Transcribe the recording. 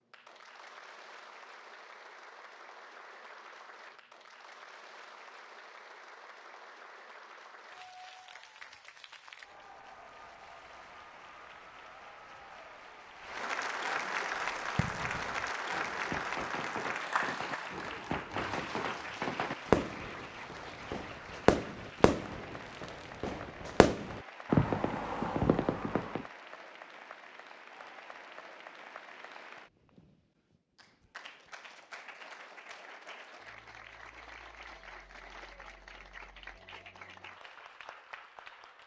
(no speech)